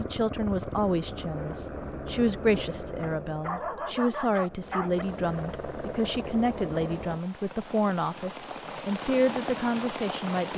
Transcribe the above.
Chiltern was always generous. She was gracious to Arabella. She was sorry to see Lady Drummond, because she connected Lady Drummond with the Foreign Office, and feared that the conversation might